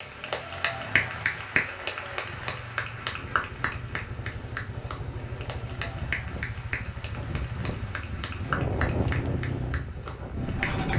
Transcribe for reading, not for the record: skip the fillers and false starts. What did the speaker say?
(no speech)